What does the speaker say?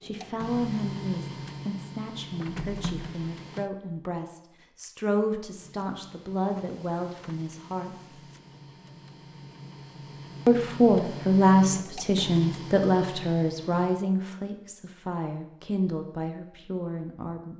She fell on her knees, and snatching a kerchief from her throat and breast, strove to staunch the blood that welled from his heart. She poured forth her last petitions, that left her as rising flakes of fire kindled by her pure and ardent